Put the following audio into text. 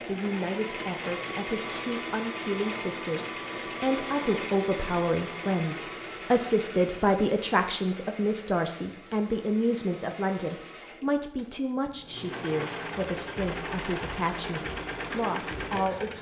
the united efforts of his 2 unfeeling sisters and of his overpowering friend. Assisted by the attractions of Miss Darcy and the amusements of London, might be too much, she feared, for the strength of his attachment, lost all its